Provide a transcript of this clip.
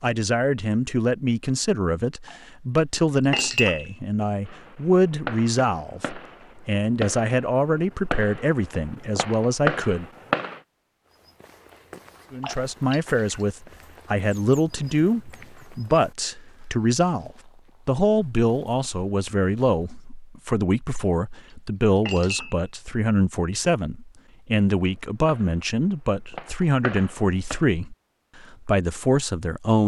I desired him to let me consider of it, but till the next day, and I would resolve. And as I had already prepared everything as well as I could to entrust my affairs with, I had little to do but to resolve. The whole bill also was very low. For the week before, the bill was but 347, and the week above mentioned but 343. By the force of their own